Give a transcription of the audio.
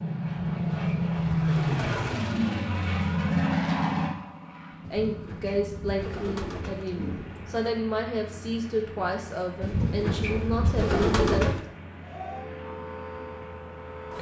And guys, like I mean, so that he might have seized her twice over, and she would not have lived that.